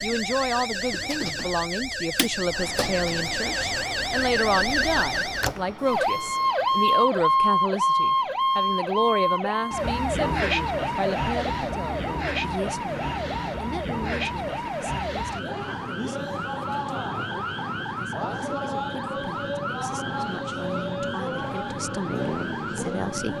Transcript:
You enjoy all the good things belonging to the official Episcopalian Church, and later on you die, like Grotius, in the odor of Catholicity, having the glory of a Mass being said for you by Le Père Catholic. Yes, and that reminds me of Celestine as also is a good thing to exercise much on an entirely empty stomach, said Elsie.